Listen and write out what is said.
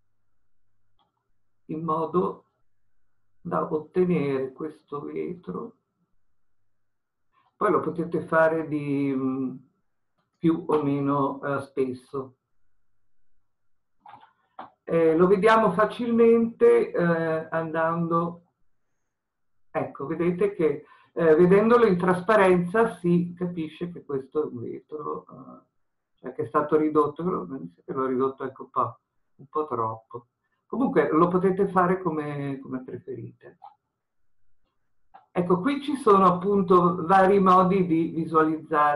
in modo da ottenere questo vetro. Poi lo potete fare di più o meno spesso. Lo vediamo facilmente andando, ecco, vedete che vedendolo in trasparenza si capisce che questo è un vetro, cioè che è stato ridotto, mi sa che l'ho ridotto ecco qua, un po' troppo. Comunque lo potete fare come preferite. Ecco, qui ci sono appunto vari modi di visualizzare